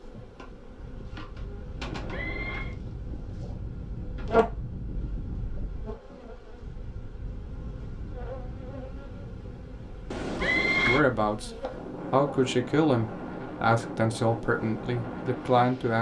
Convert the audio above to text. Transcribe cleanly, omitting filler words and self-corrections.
Whereabouts? How could she kill him? Asked Ansel pertinently, declined to answer.